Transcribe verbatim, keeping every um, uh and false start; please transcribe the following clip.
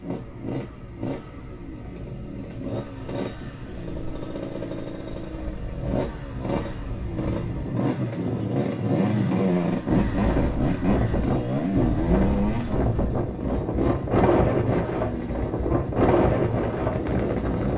(no speech)